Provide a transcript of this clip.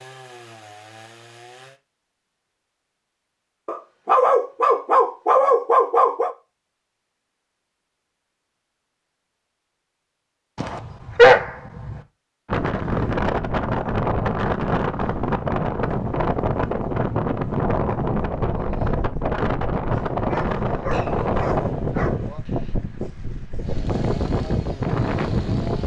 (no speech)